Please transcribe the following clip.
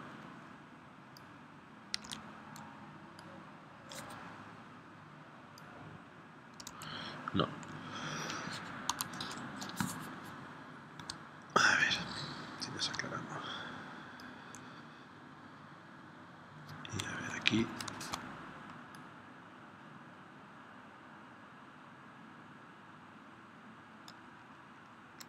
No. A ver, si nos aclaramos. Y a ver aquí.